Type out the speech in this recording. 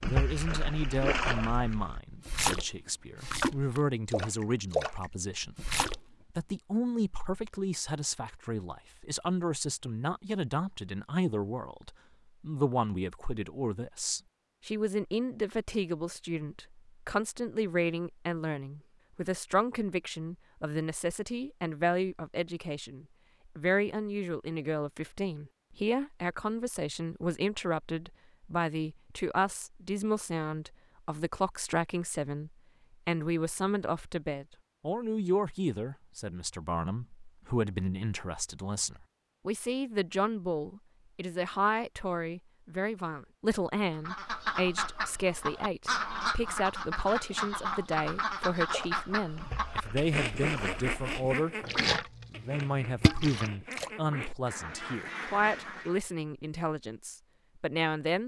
There isn't any doubt in my mind, said Shakespeare, reverting to his original proposition, that the only perfectly satisfactory life is under a system not yet adopted in either world, the one we have quitted or this. She was an indefatigable student, constantly reading and learning, with a strong conviction of the necessity and value of education, very unusual in a girl of 15. Here our conversation was interrupted by the, to us, dismal sound of the clock striking 7, and we were summoned off to bed. Or New York either, said Mr. Barnum, who had been an interested listener. We see the John Bull. It is a high Tory, very violent. Little Anne, aged scarcely 8, picks out the politicians of the day for her chief men. If they had been of a different order, they might have proven unpleasant here. Quiet, listening intelligence, but now and then